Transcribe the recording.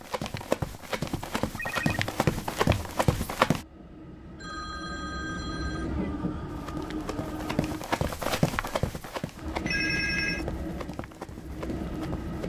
(no speech)